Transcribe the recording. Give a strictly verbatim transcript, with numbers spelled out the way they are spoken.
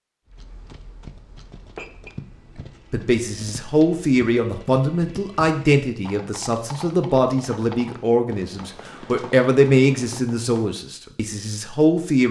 It bases his whole theory on the fundamental identity of the substance of the bodies of living organisms wherever they may exist in the solar system. It bases his whole theory